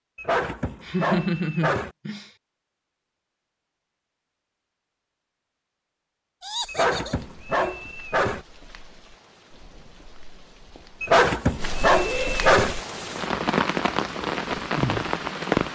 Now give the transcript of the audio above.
(no speech)